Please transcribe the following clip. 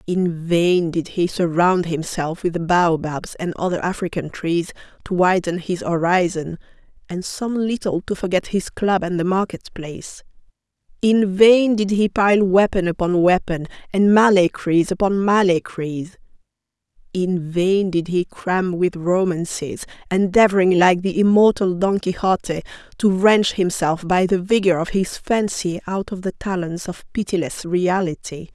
In vain did he surround himself with the baobabs and other African trees to widen his horizon, and some little to forget his club and the marketplace. In vain did he pile weapon upon weapon, and malacries upon malacries. In vain did he cram with romances, endeavouring like the immortal Don Quixote to wrench himself by the vigour of his fancy out of the talons of pitiless reality.